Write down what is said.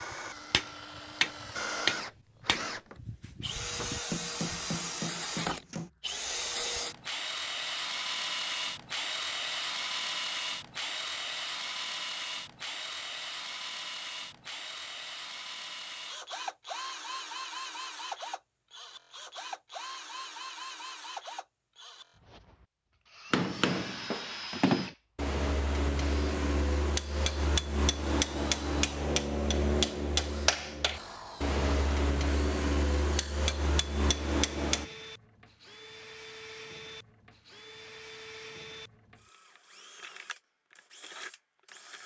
(no speech)